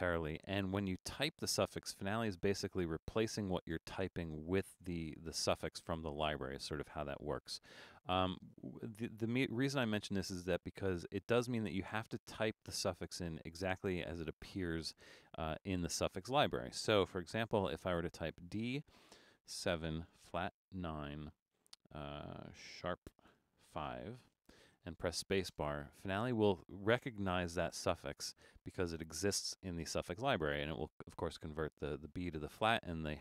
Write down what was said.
entirely. And when you type the suffix, finale is basically replacing what you're typing with the suffix from the library, is sort of how that works. The reason I mention this is that because it does mean that you have to type the suffix in exactly as it appears in the suffix library. So, for example, if I were to type D7 flat 9 sharp 5 and press spacebar, Finale will recognize that suffix because it exists in the suffix library, and it will, of course, convert the B to the flat and the